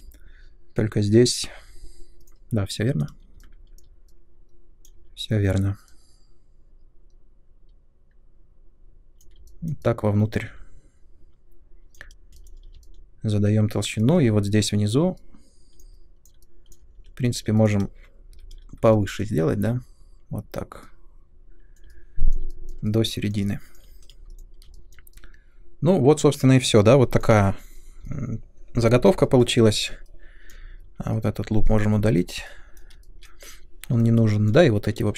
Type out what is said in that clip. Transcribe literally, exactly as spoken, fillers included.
Только здесь... Да, все верно. Все верно. Так, вовнутрь. Задаем толщину. И вот здесь внизу, в принципе, можем повыше сделать, да? Вот так. До середины. Ну, вот, собственно, и все, да? Вот такая заготовка получилась. А вот этот луп можем удалить. Он не нужен, да? И вот эти, в общем,